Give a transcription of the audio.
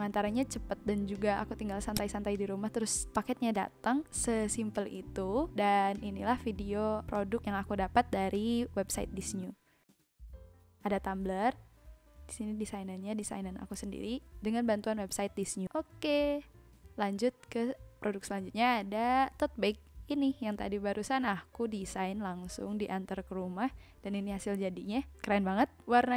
Antaranya cepet dan juga aku tinggal santai-santai di rumah terus paketnya datang, sesimpel itu. Dan inilah video produk yang aku dapat dari website Disney. Ada tumbler, di sini desainan aku sendiri dengan bantuan website Disney. Oke, lanjut ke produk selanjutnya, ada tote bag. Ini yang tadi barusan aku desain langsung diantar ke rumah dan ini hasil jadinya, keren banget. Warna